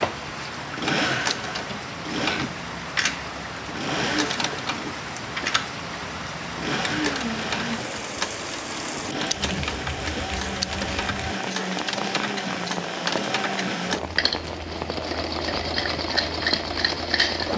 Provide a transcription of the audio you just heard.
(no speech)